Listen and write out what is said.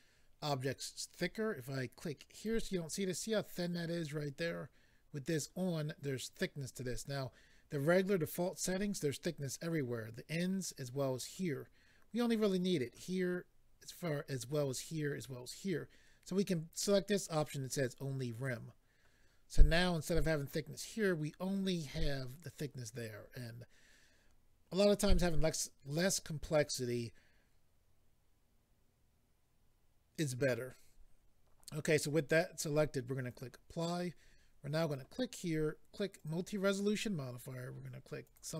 objects thicker. If I click here, so you don't see this, see how thin that is right there? With this on, there's thickness to this. Now, the regular default settings, there's thickness everywhere, the ends as well as here. We only really need it here as far as well as here, as well as here. So we can select this option that says only rim. So now instead of having thickness here, we only have the thickness there. And a lot of times having less complexity is better. Okay, so with that selected, we're going to click apply. We're now going to click here, click multi-resolution modifier. We're going to click something